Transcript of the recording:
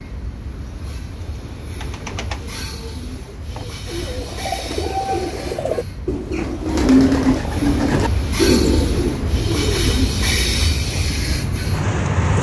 (no speech)